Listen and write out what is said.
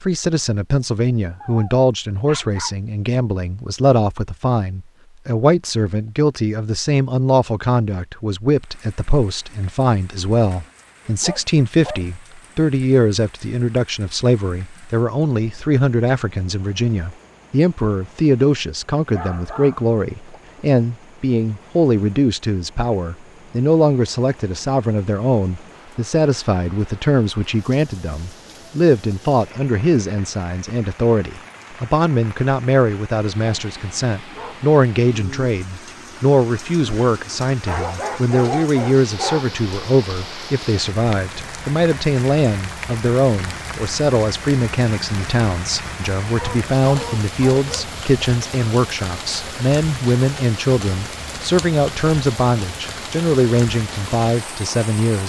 free citizen of Pennsylvania who indulged in horse racing and gambling was let off with a fine. A white servant guilty of the same unlawful conduct was whipped at the post and fined as well. In 1650, 30 years after the introduction of slavery, there were only 300 Africans in Virginia. The Emperor Theodosius conquered them with great glory, and, being wholly reduced to his power, they no longer selected a sovereign of their own, dissatisfied with the terms which he granted them, lived and fought under his ensigns and authority. A bondman could not marry without his master's consent, nor engage in trade, nor refuse work assigned to him. When their weary years of servitude were over, if they survived, they might obtain land of their own or settle as free mechanics in the towns. Were to be found in the fields, kitchens, and workshops, men, women, and children, serving out terms of bondage, generally ranging from 5 to 7 years.